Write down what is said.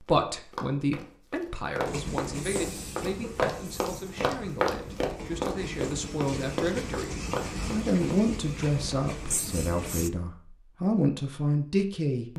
But when the Empire was once invaded, they bethought themselves of sharing the land, just as they share the spoils after a victory. I don't want to dress up, said Elfrida. I want to find Dickie.